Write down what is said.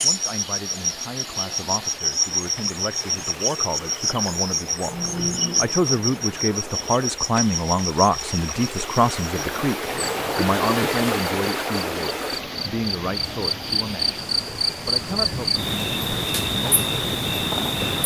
Once I invited an entire class of officers who were attending lectures at the War College to come on one of these walks. I chose a route which gave us the hardest climbing along the rocks and the deepest crossings of the creek, and my army friends enjoyed it hugely, being the right sort to a man. But I cannot help but